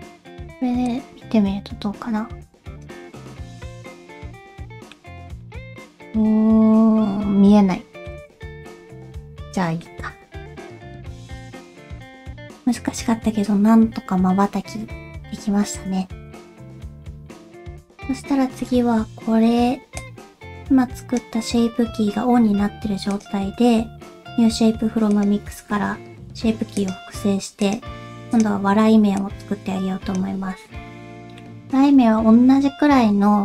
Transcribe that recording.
これで見てみるとどうかな。見えない。じゃあいいか。難しかったけど、なんとか瞬きできましたね。そしたら次はこれ、今作ったシェイプキーがオンになってる状態で、New Shape from Mix からシェイプキーを複製して、今度は笑い目を作ってあげようと思います。笑い目は同じくらいの